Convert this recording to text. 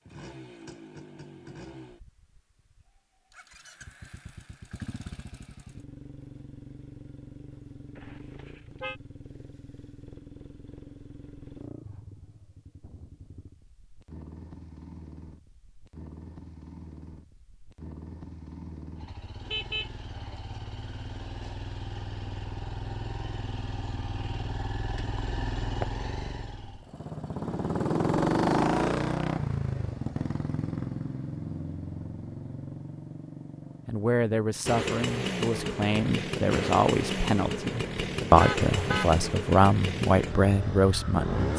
And where there was suffering, it was claimed there was always penalty. Vodka, a flask of rum, white bread, roast mutton,